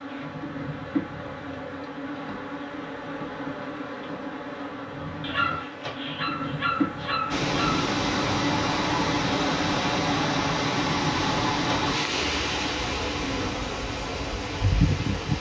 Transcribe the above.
(no speech)